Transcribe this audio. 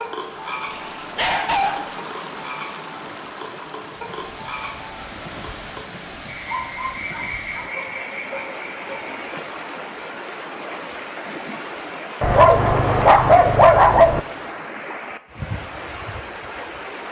(no speech)